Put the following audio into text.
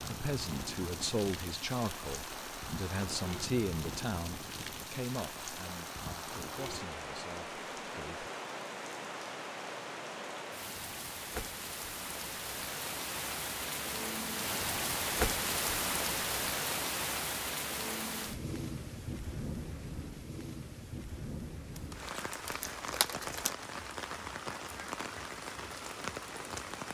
A peasant who had sold his charcoal and had had some tea in the town came up and, after crossing himself, gave